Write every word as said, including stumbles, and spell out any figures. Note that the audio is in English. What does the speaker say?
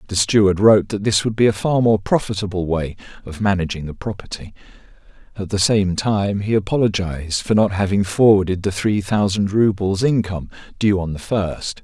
The steward wrote that this would be a far more profitable way of managing the property. At the same time, he apologized for not having forwarded the three thousand rubles income due on the first.